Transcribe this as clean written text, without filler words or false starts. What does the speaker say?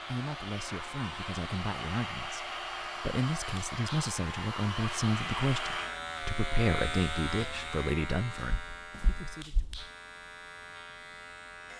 I am not the less your friend because I combat your arguments. But in this case, it is necessary to work on both sides of the question. To prepare a dainty dish for Lady Dunfern, he proceeded to...